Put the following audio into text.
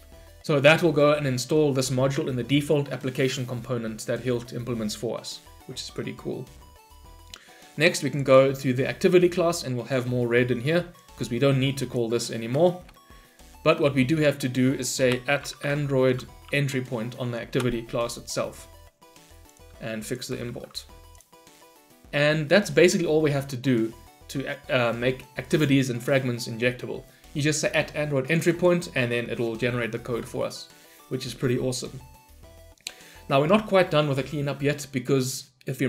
So that will go and install this module in the default application components that Hilt implements for us, which is pretty cool. Next, we can go to the activity class, and we'll have more red in here because we don't need to call this anymore. But what we do have to do is say @Android entry point on the activity class itself and fix the import. And that's basically all we have to do to make activities and fragments injectable. You just say @Android entry point, and then it'll generate the code for us, which is pretty awesome. Now, we're not quite done with the cleanup yet, because if you